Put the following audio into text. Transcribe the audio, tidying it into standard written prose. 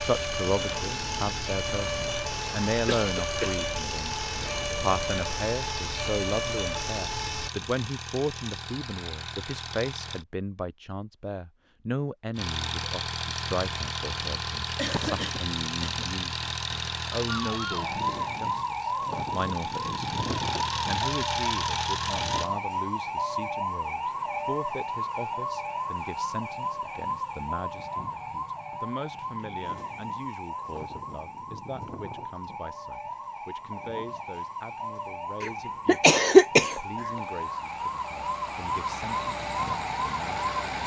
Such prerogators have their persons, and they alone are free from them. Parthenopaeus was so lovely and fair, that when he fought in the Theban war, if his face had been by chance bare, no enemy would offer to strike him so certain, such a nude youth. O noble Justus, mine author is here, and who is he that would not rather lose his seat and robes, forfeit his office, than give sentence against the majesty of beauty? The most familiar and usual cause of love is that which comes by sight, which conveys those admirable rays of beauty and pleasing graces to the heart, than give sentence against the majesty